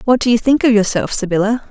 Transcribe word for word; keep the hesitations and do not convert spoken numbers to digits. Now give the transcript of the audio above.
What do you think of yourself, Sibylla?